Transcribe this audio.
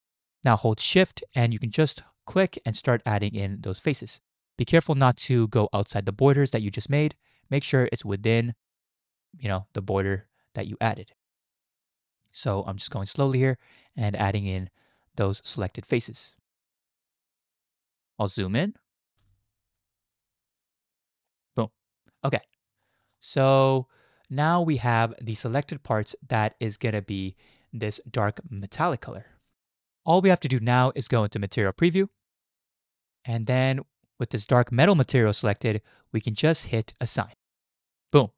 Now hold Shift and you can just click and start adding in those faces. Be careful not to go outside the borders that you just made. Make sure it's within, the border that you added. So I'm just going slowly here and adding in those selected faces. I'll zoom in. Boom. Okay. So now we have the selected parts that is going to be this dark metallic color. All we have to do now is go into Material Preview. And then with this dark metal material selected, we can just hit Assign. Boom.